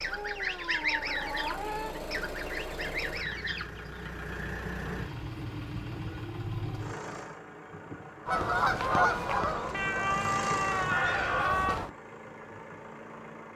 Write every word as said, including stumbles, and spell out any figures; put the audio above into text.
(no speech)